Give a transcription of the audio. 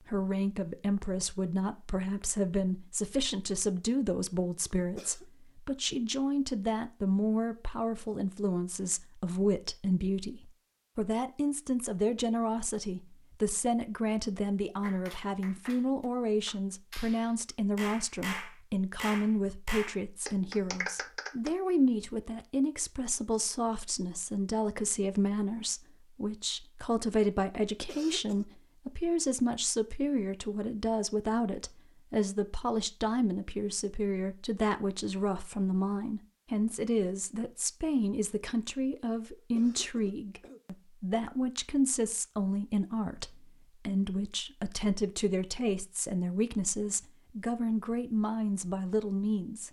Her rank of empress would not perhaps have been sufficient to subdue those bold spirits, but she joined to that the more powerful influences of wit and beauty. For that instance of their generosity, the Senate granted them the honor of having funeral orations pronounced in the rostrum in common with patriots and heroes. There we meet with that inexpressible softness and delicacy of manners, which, cultivated by education, appears as much superior to what it does without it, as the polished diamond appears superior to that which is rough from the mine. Hence it is that Spain is the country of intrigue, that which consists only in art, and which, attentive to their tastes and their weaknesses, govern great minds by little means.